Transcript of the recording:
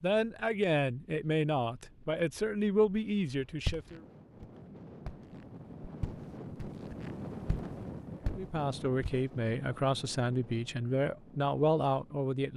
Then again, it may not, but it certainly will be easier to shift your... We passed over Cape May, across the sandy beach, and we're now well out over the Atlantic.